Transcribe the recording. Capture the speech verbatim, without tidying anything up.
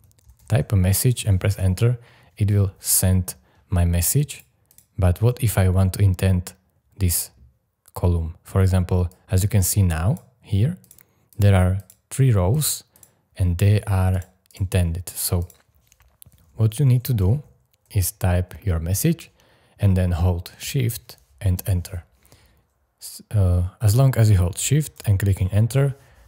type a message and press enter, it will send my message. But what if I want to indent this column? For example, as you can see now here, there are three rows and they are indented. So what you need to do is type your message and then hold shift and enter. Uh, as long as you hold shift and clicking enter,